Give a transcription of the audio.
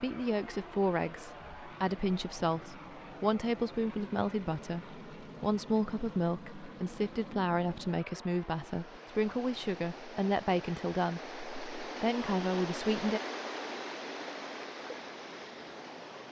Beat the yolks of 4 eggs, add a pinch of salt, 1 tablespoonful of melted butter, 1 small cup of milk and sifted flour enough to make a smooth batter. Sprinkle with sugar and let bake until done. Then cover with a sweetened egg.